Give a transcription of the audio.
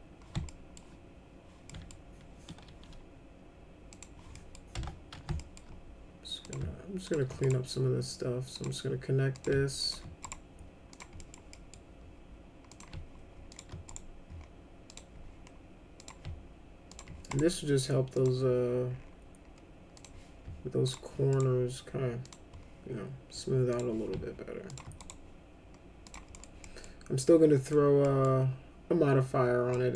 I'm just gonna clean up some of this stuff. So I'm just gonna connect this. And this will just help those with those corners kind of, you know, smooth out a little bit better. I'm still gonna throw a modifier on it